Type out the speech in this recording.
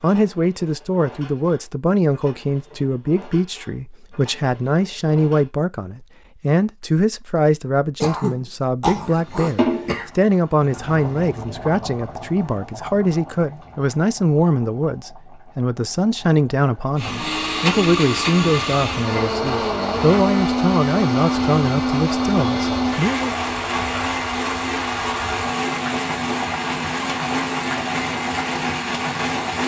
On his way to the store through the woods, the bunny uncle came to a big beech tree, which had nice shiny white bark on it. And, to his surprise, the rabbit gentleman saw a big black bear standing up on his hind legs and scratching at the tree bark as hard as he could. It was nice and warm in the woods, and with the sun shining down upon him, Uncle Wiggily soon dozed off and went to sleep. "Though I am strong, I am not strong enough to live still."